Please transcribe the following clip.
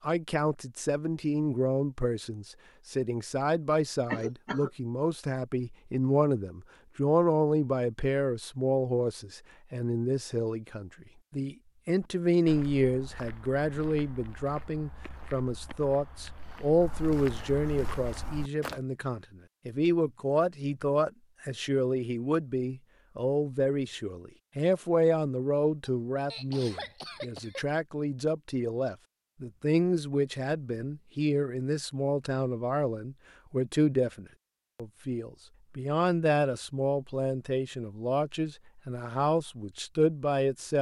I counted 17 grown persons sitting side by side, looking most happy in one of them, drawn only by a pair of small horses, and in this hilly country. The intervening years had gradually been dropping from his thoughts all through his journey across Egypt and the continent. If he were caught, he thought, as surely he would be, oh, very surely. Halfway on the road to Rathmullen, as the track leads up to your left, the things which had been, here in this small town of Ireland, were too definite. Fields. Beyond that, a small plantation of larches and a house which stood by itself